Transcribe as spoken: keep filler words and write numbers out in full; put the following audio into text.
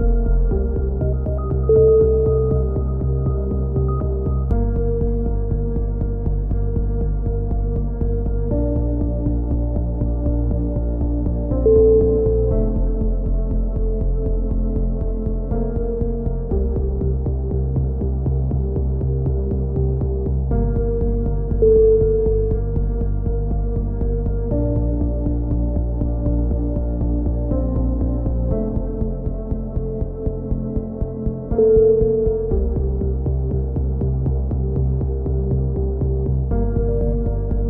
(no speech)